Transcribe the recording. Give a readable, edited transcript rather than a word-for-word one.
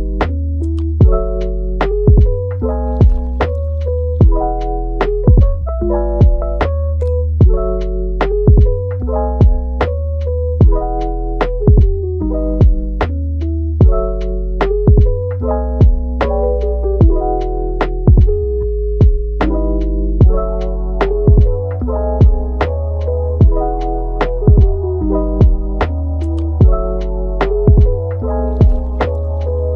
(no speech)